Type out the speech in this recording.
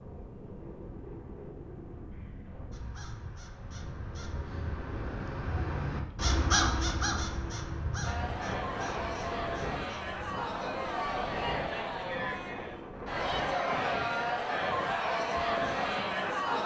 (no speech)